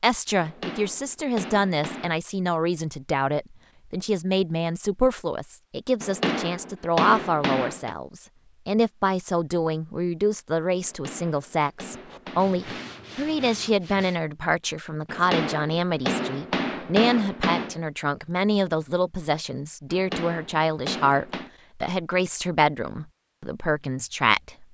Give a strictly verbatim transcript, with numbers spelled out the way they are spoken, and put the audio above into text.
Estra, if your sister has done this, and I see no reason to doubt it, then she has made man superfluous. It gives us the chance to throw off our lower selves. And if by so doing we reduce the race to a single sex, only, hurried as she had been in her departure from the cottage on Amity Street, Nan had packed in her trunk many of those little possessions dear to her childish heart that had graced her bedroom, the Perkins Tract.